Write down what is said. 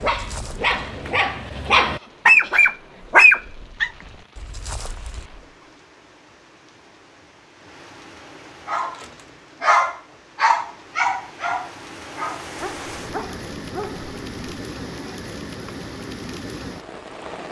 (no speech)